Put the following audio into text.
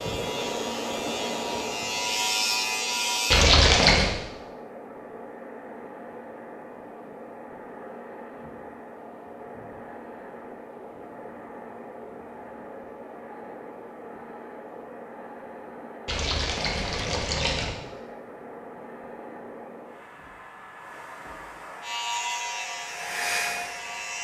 (no speech)